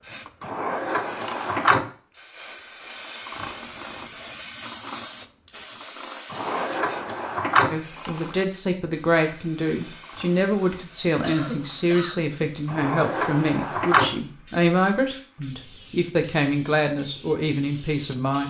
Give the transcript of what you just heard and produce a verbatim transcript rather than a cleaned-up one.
All the dead sleep of the grave can do. She never would conceal anything seriously affecting her health from me, would she? Eh, Margaret? And if they came in gladness, or even in peace of mind.